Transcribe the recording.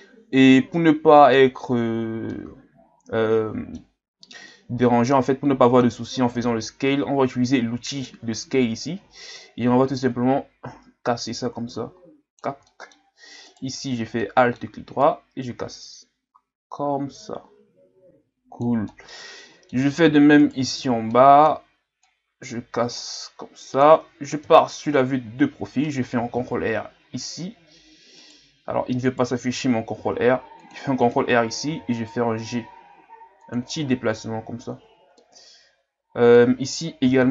Et pour ne pas être dérangé, en fait, pour ne pas avoir de soucis en faisant le scale, on va utiliser l'outil de scale ici. Et on va tout simplement casser ça comme ça. Ici, j'ai fait Alt, clic droit et je casse. Comme ça. Cool. Je fais de même ici en bas. Je casse comme ça. Je pars sur la vue de profil. Je fais un CTRL R ici. Alors, il ne veut pas s'afficher mon CTRL R. Je fais un CTRL R ici et je fais un G. Un petit déplacement comme ça. Ici également.